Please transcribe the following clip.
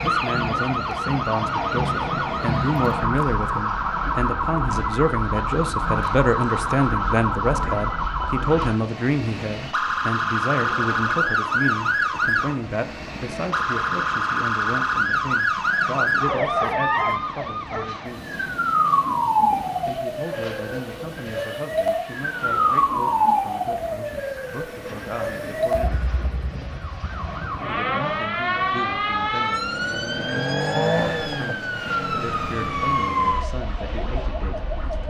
This man resembled the same bonds with Joseph, and grew more familiar with him, and upon his observing that Joseph had a better understanding than the rest had, he told him of a dream he had, and desired he would interpret its meaning, complaining that, besides the afflictions he underwent in the dream, God did also add to him trouble for his dream. And he told her that in the company of her husband she might have great boldness from a good conscience, both before God and before men. He did not indeed do what he intended, because he was but it appeared plainly in the sun that he hated David.